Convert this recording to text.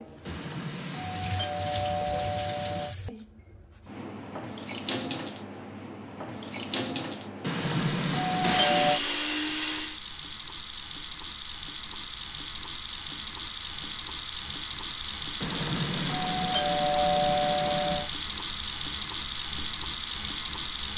(no speech)